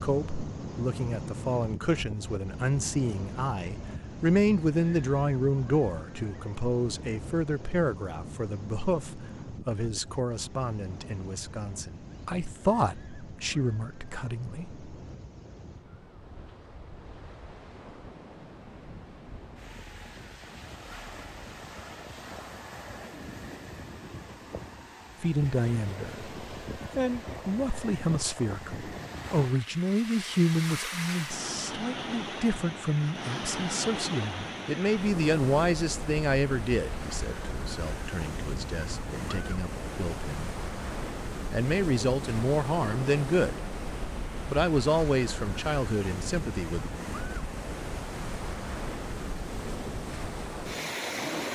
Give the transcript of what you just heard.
Cope, looking at the fallen cushions with an unseeing eye, remained within the drawing-room door to compose a further paragraph for the behoof of his correspondent in Wisconsin. "I thought," she remarked cuttingly. Feet in diameter, and roughly hemispherical. Originally, the human was only slightly different from the apes he associated with. "It may be the unwisest thing I ever did," he said to himself, turning to his desk and taking up a quill pen, "and may result in more harm than good. But I was always from childhood in sympathy with